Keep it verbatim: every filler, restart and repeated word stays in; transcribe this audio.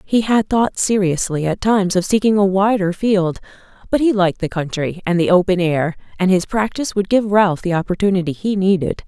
He had thought seriously at times of seeking a wider field, but he liked the country and the open air, and his practice would give Ralph the opportunity he needed.